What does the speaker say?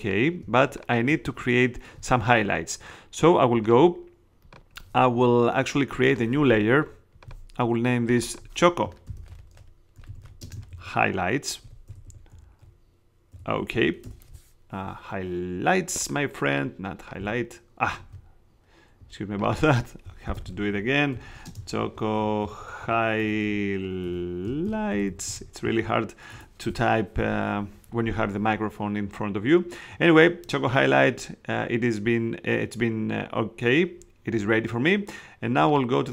Okay, but I need to create some highlights. So I will actually create a new layer. I will name this Choco Highlights. Okay, highlights, my friend, not highlight. Excuse me about that. I have to do it again. Choco Highlights. It's really hard to type when you have the microphone in front of you. Anyway, Choco Highlight. It's been okay. It is ready for me. And now we'll go to